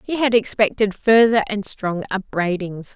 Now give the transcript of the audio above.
He had expected further and strong upbraidings.